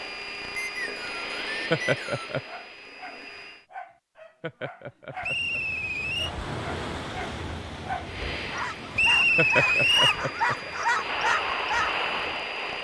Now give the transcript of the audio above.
(no speech)